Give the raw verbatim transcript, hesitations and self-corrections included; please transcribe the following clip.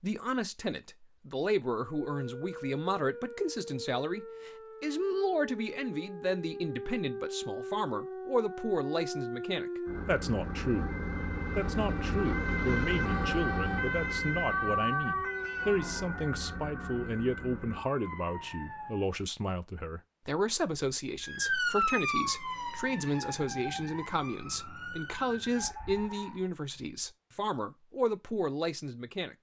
The honest tenant, the laborer who earns weekly a moderate but consistent salary, is more to be envied than the independent but small farmer, or the poor licensed mechanic. That's not true. That's not true. There may be children, but that's not what I mean. There is something spiteful and yet open-hearted about you, Aloysius smiled to her. There were sub-associations, fraternities, tradesmen's associations in the communes, and colleges in the universities. Farmer, or the poor licensed mechanic.